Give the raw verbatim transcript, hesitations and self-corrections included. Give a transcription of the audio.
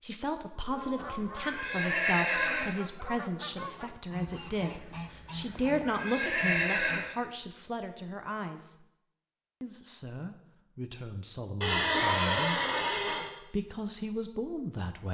She felt a positive contempt for herself that his presence should affect her as it did. She dared not look at him lest her heart should flutter to her eyes. "Is, sir," returned Solomon, solemnly, "because he was born that way."